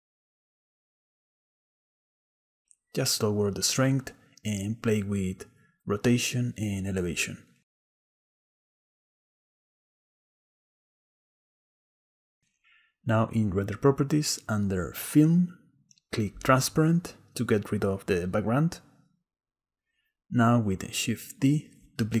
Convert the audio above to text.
Just lower the strength and play with rotation and elevation. Now in render properties, under film, click transparent to get rid of the background. Now with Shift D, duplicate